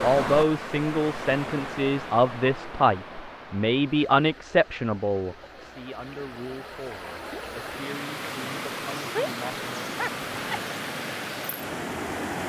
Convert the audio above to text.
Although single sentences of this type may be unexceptionable, see under Rule 4, the series being the punishment